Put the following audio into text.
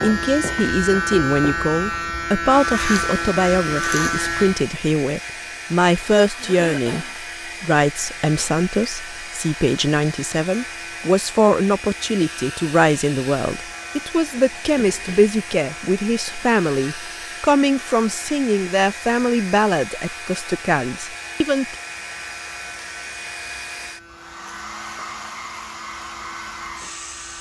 In case he isn't in when you call, a part of his autobiography is printed here. My First Yearning, writes M. Santos, see page 97, was for an opportunity to rise in the world. It was the chemist Bezuquet with his family, coming from singing their family ballad at Costecalde's. Even